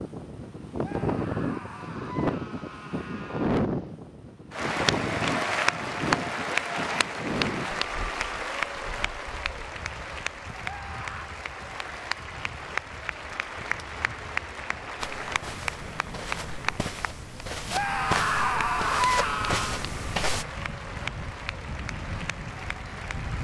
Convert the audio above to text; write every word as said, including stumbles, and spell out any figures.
(no speech)